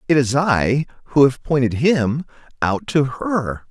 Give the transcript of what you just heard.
It is I who have pointed him out to her.